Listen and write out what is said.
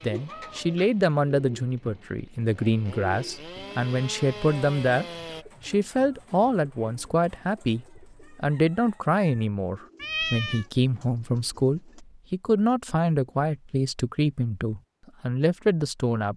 Then she laid them under the juniper tree in the green grass, and when she had put them there, she felt all at once quite happy and did not cry anymore. When he came home from school, he could not find a quiet place to creep into and lifted the stone up